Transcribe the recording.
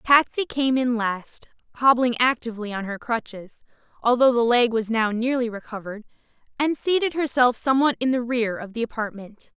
Patsy came in last, hobbling actively on her crutches, although the leg was now nearly recovered, and seated herself somewhat in the rear of the apartment.